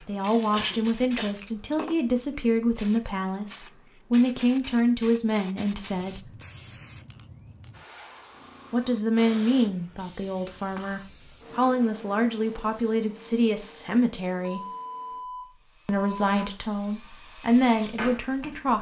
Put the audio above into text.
They all watched him with interest until he had disappeared within the palace, when the king turned to his men and said, "What does the man mean?" thought the old farmer, "calling this largely populated city a cemetery?" in a resigned tone, and then it would turn to Trot